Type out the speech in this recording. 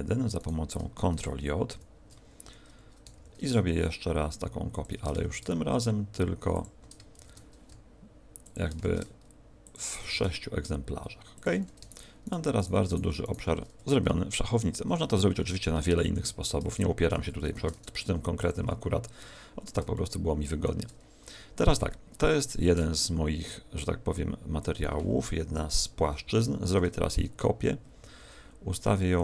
za pomocą Ctrl+J i zrobię jeszcze raz taką kopię, ale już tym razem tylko jakby w 6 egzemplarzach. OK? Mam teraz bardzo duży obszar zrobiony w szachownicy. Można to zrobić oczywiście na wiele innych sposobów. Nie upieram się tutaj przy tym konkretnym akurat. Tak po prostu było mi wygodnie. Teraz tak, to jest jeden z moich, że tak powiem, materiałów, jedna z płaszczyzn. Zrobię teraz jej kopię. Ustawię ją